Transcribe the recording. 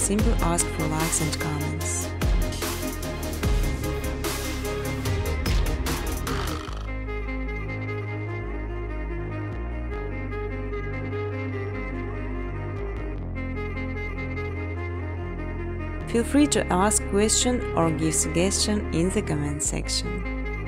Simply ask for likes and comments. Feel free to ask questions or give suggestions in the comment section.